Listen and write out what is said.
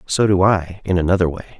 So do I, in another way.